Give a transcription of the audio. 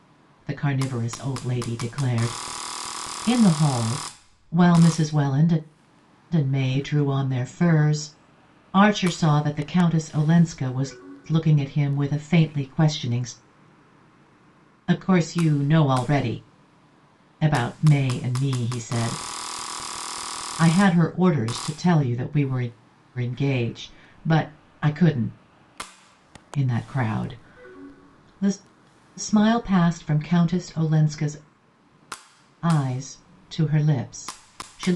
the carnivorous old lady declared. In the hall, while Mrs. Welland and May drew on their furs, Archer saw that the Countess Olenska was looking at him with a faintly questioning smile. "Of course you know already about May and me," he said. "I had her orders to tell you that we were engaged, but I couldn't in that crowd." The smile passed from Countess Olenska's eyes to her lips.